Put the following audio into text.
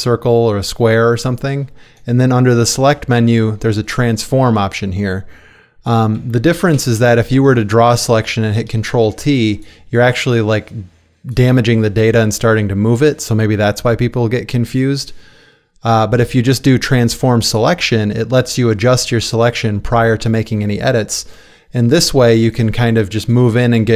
circle or a square or something. And then under the select menu, there's a transform option here. The difference is that if you were to draw a selection and hit Control T, you're actually like damaging the data and starting to move it. So maybe that's why people get confused. But if you just do transform selection, it lets you adjust your selection prior to making any edits. And this way you can kind of just move in and get